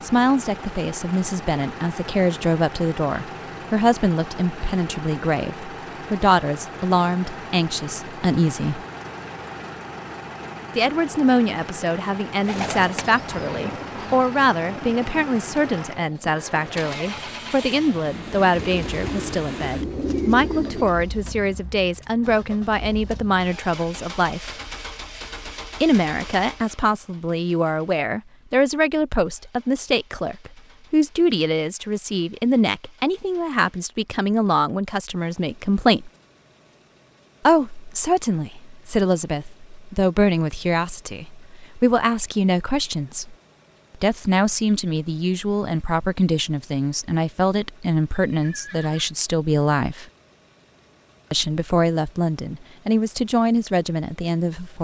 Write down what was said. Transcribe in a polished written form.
Smiles decked the face of Mrs. Bennet as the carriage drove up to the door. Her husband looked impenetrably grave; her daughters alarmed, anxious, uneasy. The Edward's pneumonia episode having ended satisfactorily, or rather, being apparently certain to end satisfactorily, for the invalid, though out of danger, was still in bed, Mike looked forward to a series of days unbroken by any but the minor troubles of life. In America, as possibly you are aware, there is a regular post of mistake clerk, whose duty it is to receive in the neck anything that happens to be coming along when customers make complaint. "Oh, certainly," said Elizabeth, though burning with curiosity. "We will ask you no questions." Death now seemed to me the usual and proper condition of things, and I felt it an impertinence that I should still be alive. Before he left London, and he was to join his regiment at the end of a